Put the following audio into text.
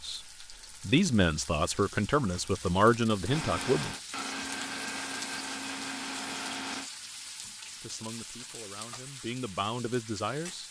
These men's thoughts were conterminous with the margin of the Hintock woodland. Among the people around him, being the bound of his desires,